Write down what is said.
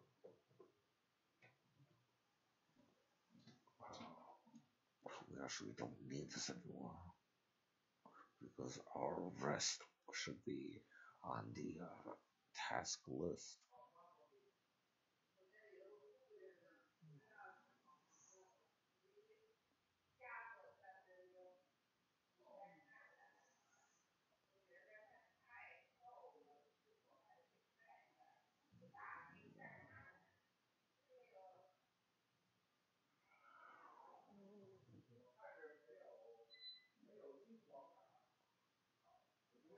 Whereas we don't need this anymore, because our rest should be on the task list.